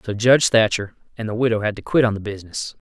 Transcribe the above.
So Judge Thatcher and the widow had to quit on the business.